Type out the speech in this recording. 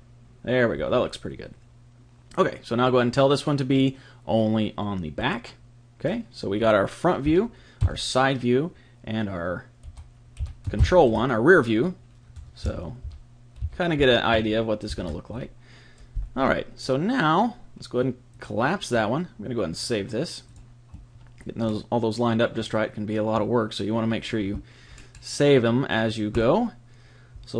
There we go. That looks pretty good. Okay, so now go ahead and tell this one to be only on the back. Okay, so we got our front view, our side view, and our control one, our rear view. So kind of get an idea of what this is going to look like. Alright, so now let's go ahead and collapse that one. I'm going to go ahead and save this. Getting all those lined up just right can be a lot of work, so you want to make sure you save them as you go. So